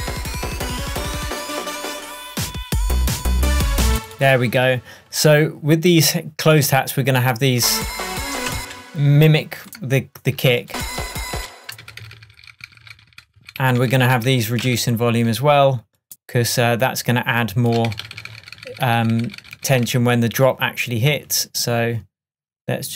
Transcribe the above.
There we go. So with these closed hats, we're going to have these mimic the kick. And we're going to have these reduce in volume as well, because that's going to add more tension when the drop actually hits. So let's